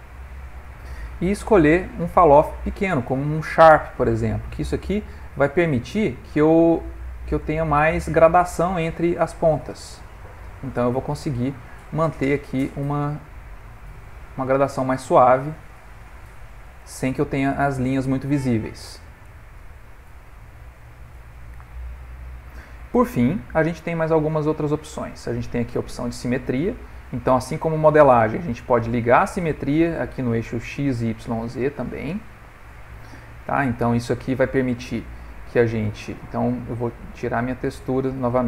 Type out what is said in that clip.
e escolher um fall-off pequeno, como um Sharp, por exemplo, que isso aqui vai permitir que eu tenha mais gradação entre as pontas. Então eu vou conseguir manter aqui uma gradação mais suave, sem que eu tenha as linhas muito visíveis. Por fim, a gente tem mais algumas outras opções. A gente tem aqui a opção de simetria. Então, assim como modelagem, a gente pode ligar a simetria aqui no eixo X, Y, Z também. Tá? Então, isso aqui vai permitir que a gente... Então, eu vou tirar minha textura novamente.